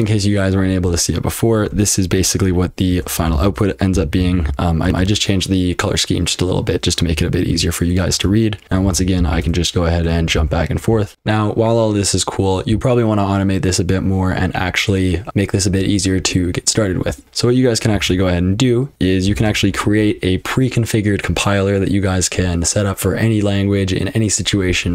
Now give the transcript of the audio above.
In case you guys weren't able to see it before, this is basically what the final output ends up being. I just changed the color scheme just a little bit just to make it a bit easier for you guys to read. And once again, I can just go ahead and jump back and forth. Now, while all this is cool, you probably want to automate this a bit more and actually make this a bit easier to get started with. So what you guys can actually go ahead and do is you can actually create a pre-configured compiler that you guys can set up for any language in any situation